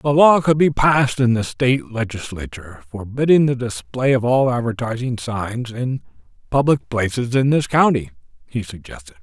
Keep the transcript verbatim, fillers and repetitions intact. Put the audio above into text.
The law could be passed in the state legislature, forbidding the display of all advertising signs in public places in this county, he suggested.